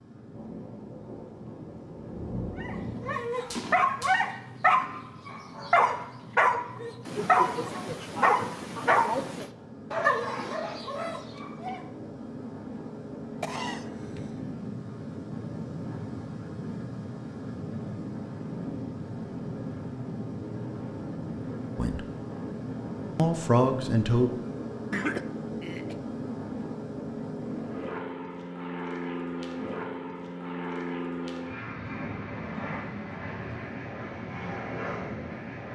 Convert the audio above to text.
Frogs and toad.